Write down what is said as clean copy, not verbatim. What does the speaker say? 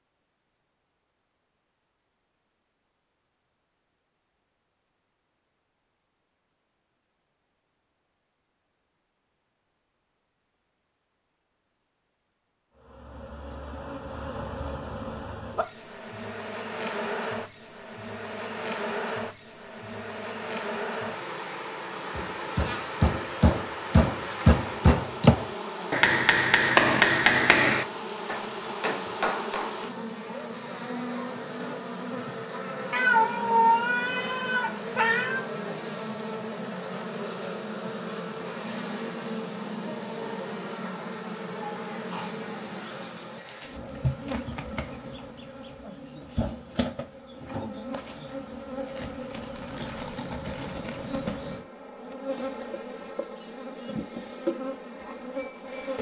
(no speech)